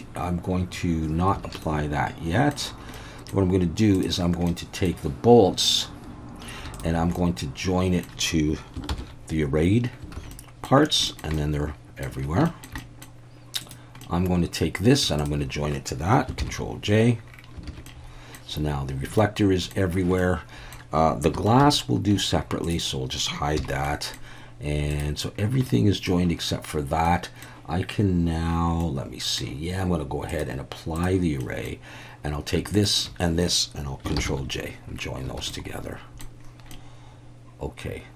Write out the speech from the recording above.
I'm going to not apply that yet. What I'm going to do is I'm going to take the bolts and I'm going to join it to the arrayed parts, and then they're everywhere. I'm going to take this and I'm going to join it to that, Control J. So now the reflector is everywhere. The glass we'll do separately, so we'll just hide that. And so everything is joined except for that. I can now, let me see, yeah, I'm going to go ahead and apply the array, and I'll take this and I'll Control J and join those together. Okay,